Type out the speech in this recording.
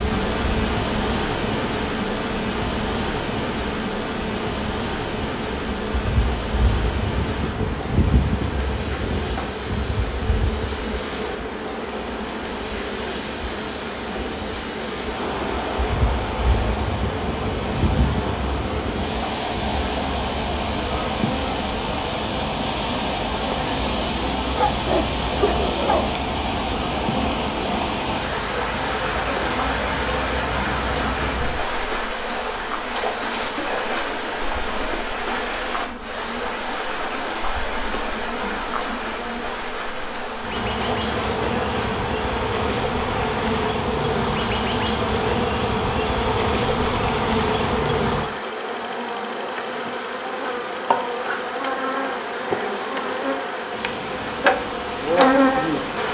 (no speech)